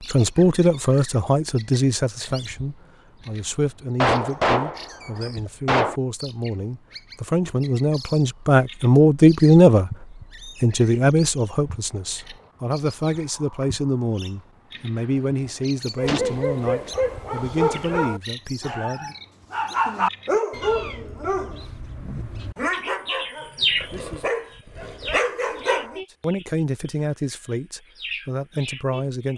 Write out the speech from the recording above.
Transported at first to heights of dizzy satisfaction by the swift and easy victory of their inferior force that morning, the Frenchman was now plunged back and more deeply than ever into the abyss of hopelessness. I'll have the faggots to the place in the morning, and maybe when he sees the blaze tomorrow night, he'll begin to believe that Peter Blood... When it came to fitting out his fleet for that enterprise against